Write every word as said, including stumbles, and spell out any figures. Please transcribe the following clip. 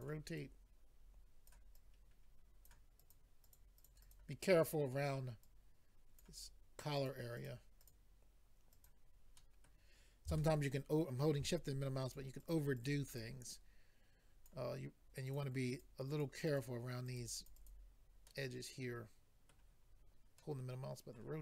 Rotate. Be careful around this collar area. Sometimes you can, I'm holding shift and middle mouse, but you can overdo things. Uh, you, and you want to be a little careful around these edges here. Holding the middle mouse button.